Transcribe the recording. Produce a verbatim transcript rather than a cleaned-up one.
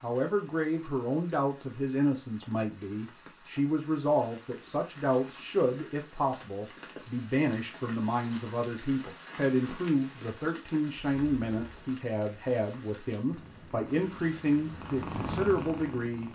However grave her own doubts of his innocence might be, she was resolved that such doubts should, if possible, be banished from the minds of other people. Had improved the thirteen shining minutes he had had with him by increasing to a considerable degree